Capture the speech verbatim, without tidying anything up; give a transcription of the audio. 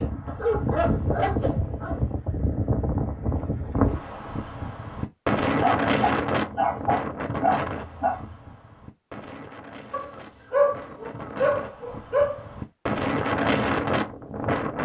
(no speech)